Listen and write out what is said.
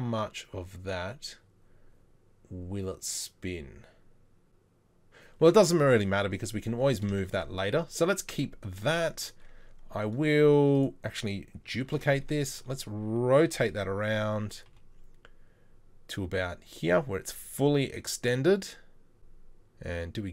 much of that will it spin? Well, it doesn't really matter because we can always move that later. So let's keep that. I will actually duplicate this. Let's rotate that around to about here where it's fully extended. And do we